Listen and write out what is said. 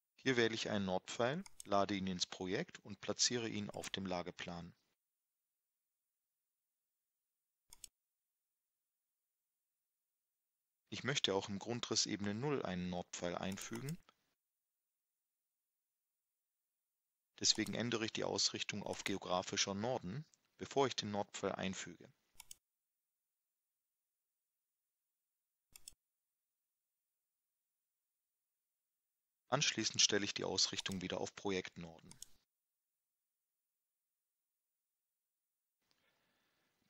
Hier wähle ich einen Nordpfeil, lade ihn ins Projekt und platziere ihn auf dem Lageplan. Ich möchte auch im Grundriss Ebene 0 einen Nordpfeil einfügen. Deswegen ändere ich die Ausrichtung auf geografischer Norden, bevor ich den Nordpfeil einfüge. Anschließend stelle ich die Ausrichtung wieder auf Projekt Norden.